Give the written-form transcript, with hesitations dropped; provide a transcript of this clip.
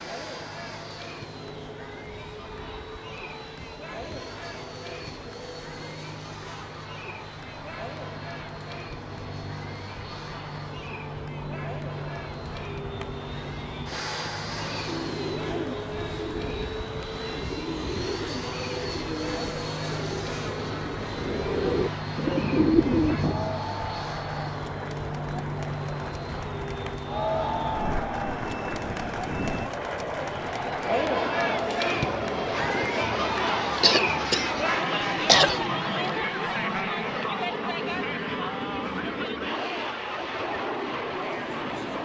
(no speech)